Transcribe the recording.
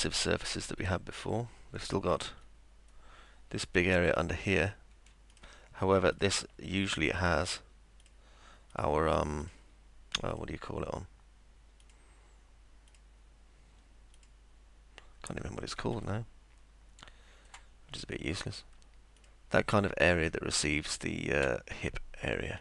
surfaces that we had before. We've still got this big area under here. However, this usually has our what do you call it on? Can't remember what it's called now, which is a bit useless. That kind of area that receives the hip area.